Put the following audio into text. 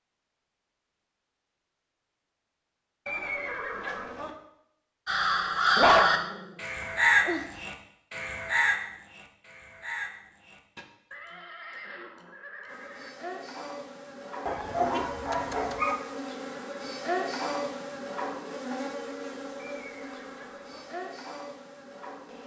(no speech)